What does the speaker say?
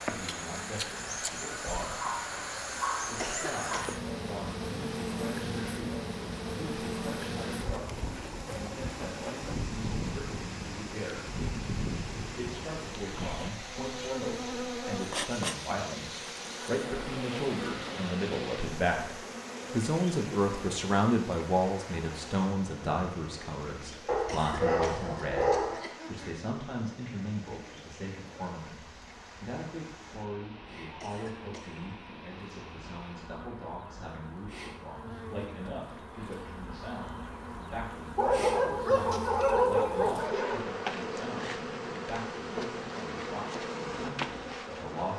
Right between the shoulders and the middle of his back. The zones of earth were surrounded by walls made of stones of diverse colors, black and red, which they sometimes intermingled for the sake of ornament. And at a great quarry, a olive oak beneath the edges of the zone's double docks having roofs of rock, light enough to keep it from the sound.